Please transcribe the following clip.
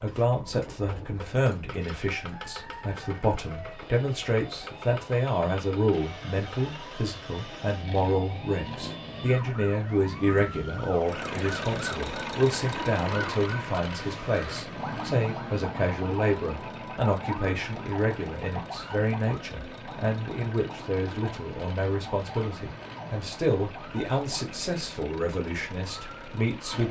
A glance at the confirmed inefficients at the bottom demonstrates that they are, as a rule, mental, physical and moral wrecks. The engineer who is irregular or irresponsible will sink down until he finds his place, say as a casual labourer, an occupation irregular in its very nature and in which there is little or no responsibility. And still the unsuccessful revolutionist meets with